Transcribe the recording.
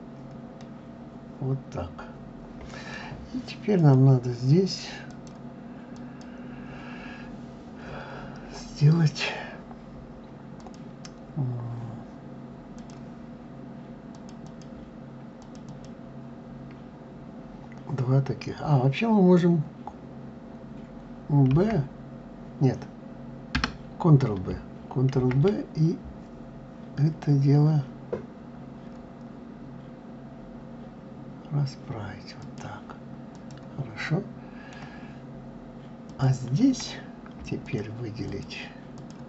Вот так. И теперь нам надо здесь сделать два таких. Вообще мы можем B, нет, Ctrl-B, и это дело расправить вот так. Хорошо. А здесь теперь выделить